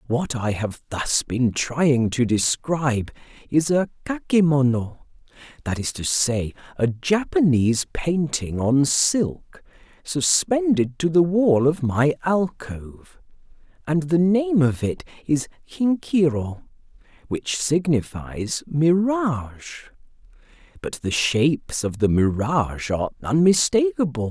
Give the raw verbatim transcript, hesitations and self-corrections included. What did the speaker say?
What I have thus been trying to describe is a kakemono, that is to say, a Japanese painting on silk, suspended to the wall of my alcove, and the name of it is Hinkiro, which signifies mirage. But the shapes of the mirage are unmistakable.